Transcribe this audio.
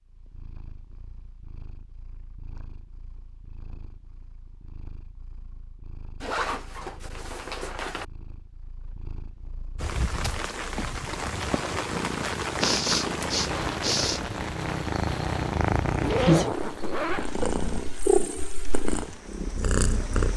(no speech)